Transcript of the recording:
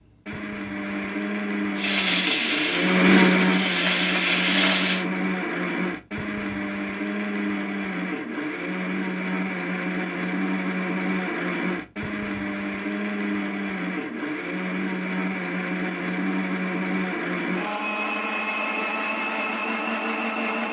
(no speech)